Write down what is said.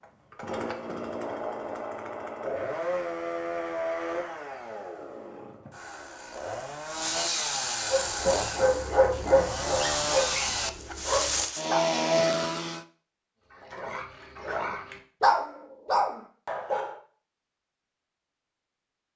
(no speech)